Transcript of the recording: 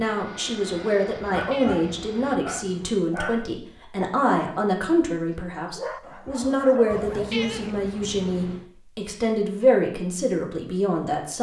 Now she was aware that my own age did not exceed 22, and I, on the contrary perhaps, was not aware that the years of my Eugenie extended very considerably beyond that sum.